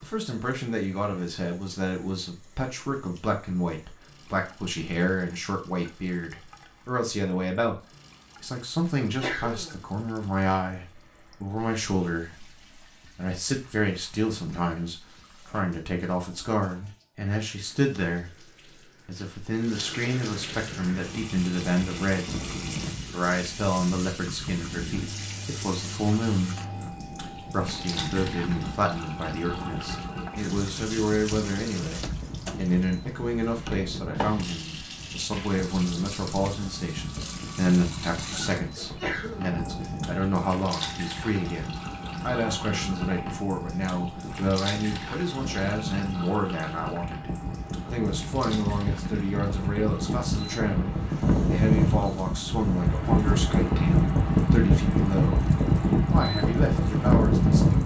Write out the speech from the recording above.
The first impression that you got of his head was that it was a patchwork of black and white. Black bushy hair and short white beard. Or else the other way about. It's like something just past the corner of my eye, over my shoulder. And I sit very still sometimes, trying to take it off its guard. And as she stood there, as if within the screen of a spectrum that deepened to the band of red, her eyes fell on the leopard skin of her feet. It was the full moon. Rusty and broken and flattened by the earth mist. It was February weather anyway, and in an echoing enough place that I found him, the subway of one of the metropolitan stations. Then, after seconds, minutes, I don't know how long, he's free again. I'd asked questions the night before, but now, well, I knew quite as much as, and more than, I wanted. The thing was flying along its 30 yards of rail as fast as a tram. The heavy fall box swung like a ponderous kite tail, 30 feet below. Why have you left your bowers this